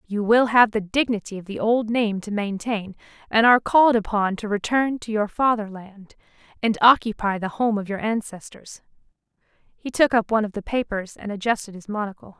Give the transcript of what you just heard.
You will have the dignity of the old name to maintain, and are called upon to return to your fatherland, and occupy the home of your ancestors." He took up one of the papers and adjusted his monocle.